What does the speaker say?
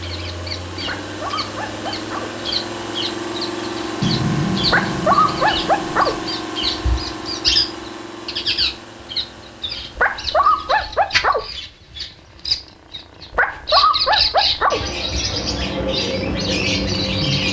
(no speech)